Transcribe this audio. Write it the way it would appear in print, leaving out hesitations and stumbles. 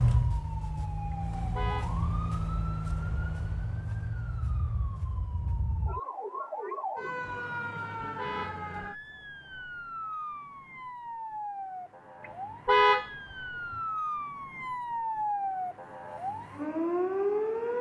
(no speech)